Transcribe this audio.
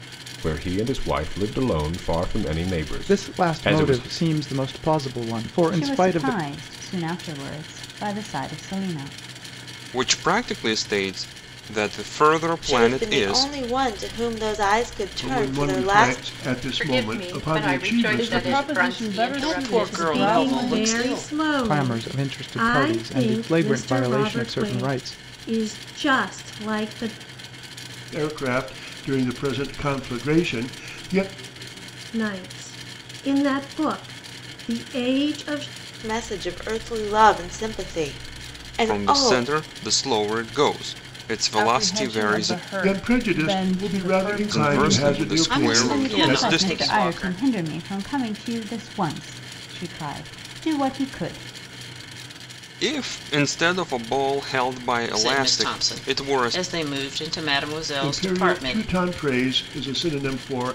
where he and his wife lived alone, far from any neighbors. This last motive seems the most plausible one, for in spite of the... She was surprised, soon afterwards, by the sight of Selina. Which practically states that the further a planet is... She was the only one to whom those eyes could turn for their last... At this moment, upon the achievement of the proposition better very slowly. Clamors of interested parties and the flagrant violation of certain rights. Is just like the aircraft during the present conflagration, yet nights. In that book, The Age of Message of Earthly Love and Sympathy. And from the center, the slower it goes. Its velocity varies. Then prejudice will be rather inclined to hazard the square root of this distance. Mr. Ireton hinder me from coming to you this once, she cried. Do what he could. If, instead of a ball held by elastic, it were as they moved into Mademoiselle's department. Teuton phrase is a synonym for